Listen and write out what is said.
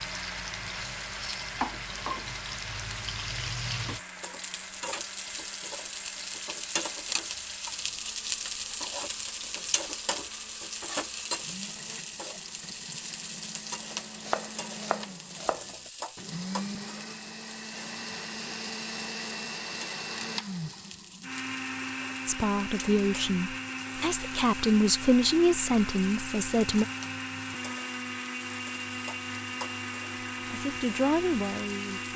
Part of the ocean. As the captain was finishing his sentence, I said to myself, as if to drive away